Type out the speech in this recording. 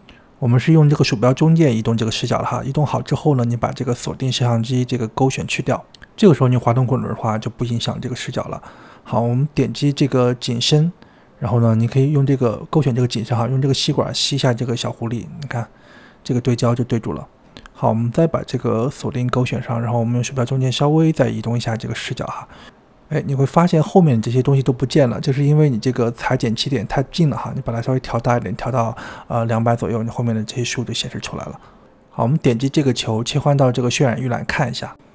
我们是用这个鼠标中键移动这个视角了哈，移动好之后呢，你把这个锁定摄像机这个勾选去掉，这个时候你滑动滚轮的话就不影响这个视角了。好，我们点击这个景深，然后呢，你可以用这个勾选这个景深哈，用这个吸管吸一下这个小狐狸，你看这个对焦就对住了。好，我们再把这个锁定勾选上，然后我们用鼠标中键稍微再移动一下这个视角哈。你会发现后面这些东西都不见了，就是因为你这个裁剪起点太近了哈，你把它稍微调大一点，调到200左右，你后面的这些数就显示出来了。好，我们点击这个球切换到这个渲染预览看一下。